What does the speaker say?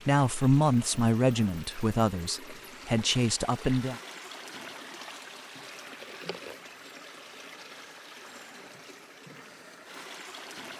Now for months my regiment, with others, had chased up and down.